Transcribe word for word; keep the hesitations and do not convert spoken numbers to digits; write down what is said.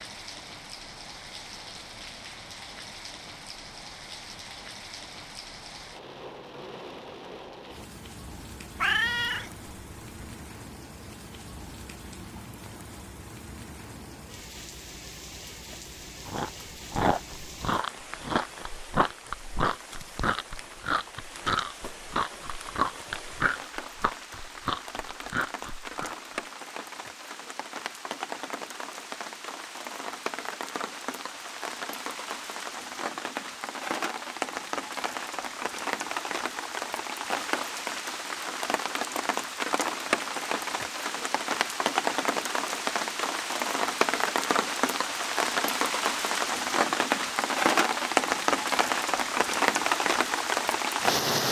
(no speech)